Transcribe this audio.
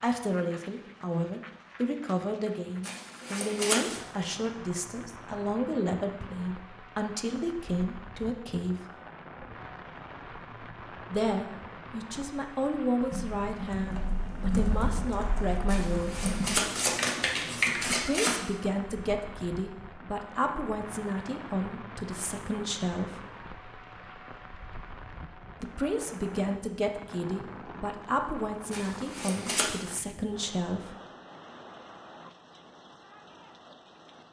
After a little, however, he recovered again, and they went a short distance along the level plain until they came to a cave. "There, you choose my old woman's right hand, but I must not break my word." The prince began to get giddy, but up went Zinati on to the second shelf. The prince began to get giddy, but up went Zinati on to the second shelf.